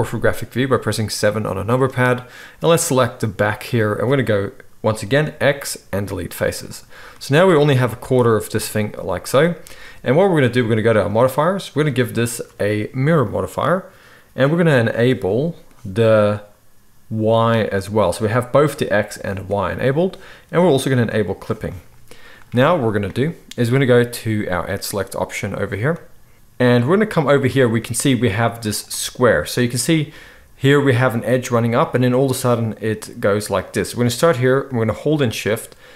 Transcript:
orthographic view by pressing 7 on a number pad. And let's select the back here. I'm going to go once again X and delete faces. So now we only have a quarter of this thing like so. And what we're going to do, we're going to go to our modifiers. We're going to give this a mirror modifier, and we're going to enable the Y as well. So we have both the X and Y enabled, and we're also going to enable clipping. Now what we're going to do is we're going to go to our add select option over here, and we're going to come over here. We can see we have this square. So you can see here we have an edge running up, and then all of a sudden it goes like this. We're going to start here, we're going to hold in shift,